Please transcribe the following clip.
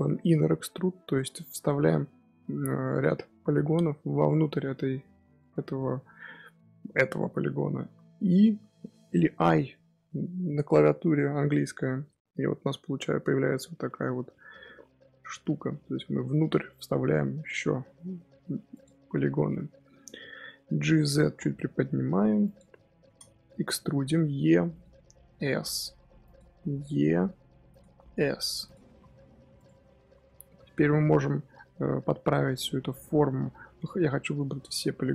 inner extrude, то есть вставляем ряд полигонов вовнутрь этого полигона. Или I на клавиатуре английская. И вот у нас появляется вот такая вот штука. То есть мы внутрь вставляем еще полигоны. GZ чуть приподнимаем. Экструдим ES. Теперь мы можем подправить всю эту форму. Я хочу выбрать все полигоны.